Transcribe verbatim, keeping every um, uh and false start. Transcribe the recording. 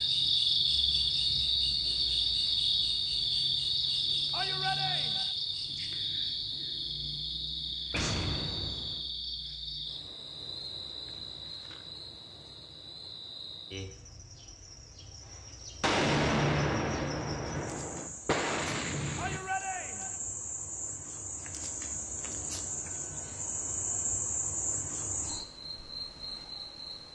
Are you ready? Yeah. Are you ready?